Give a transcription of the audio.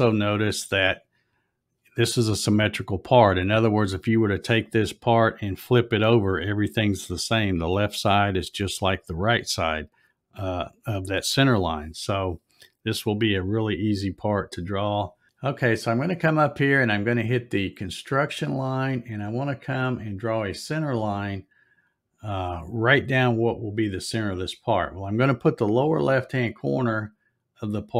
also notice that this is a symmetrical part. In other words, if you were to take this part and flip it over, everything's the same. The left side is just like the right side of that center line. So this will be a really easy part to draw. Okay, so I'm going to come up here and I'm going to hit the construction line, and I want to come and draw a center line right down what will be the center of this part. Well, I'm going to put the lower left-hand corner of the part